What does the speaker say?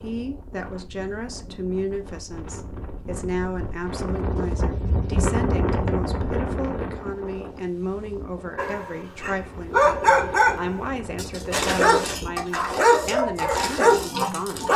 He that was generous to munificence is now an absolute miser, descending to the most pitiful economy and moaning over every trifling thing. "I'm wise," answered the shadow, smiling, and the next minute he was gone.